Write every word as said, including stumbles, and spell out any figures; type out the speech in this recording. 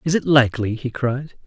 Is it likely, he cried,